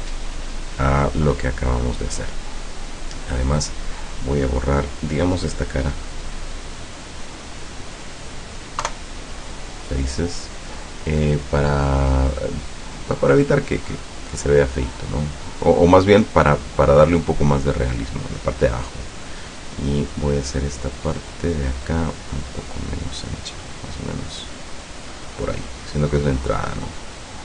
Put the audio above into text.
a lo que acabamos de hacer. Además voy a borrar, digamos, esta cara, faces, para evitar que se vea feito, ¿no? O más bien para darle un poco más de realismo en la parte de abajo. Y voy a hacer esta parte de acá un poco menos ancha, más o menos por ahí, siendo que es la entrada, ¿no?